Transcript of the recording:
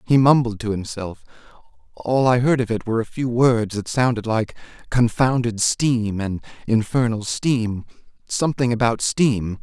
He mumbled to himself. All I heard of it were a few words that sounded like confounded steam and infernal steam. Something about steam.